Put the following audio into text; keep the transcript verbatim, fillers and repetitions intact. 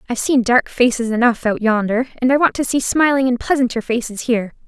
I've seen dark faces enough out yonder, and I want to see smiling and pleasanter faces here.